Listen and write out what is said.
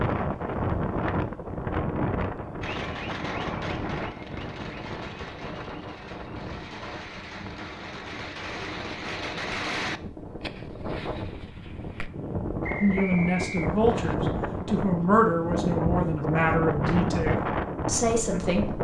New nest of vultures, to whom murder was no more than a matter of detail. Say something.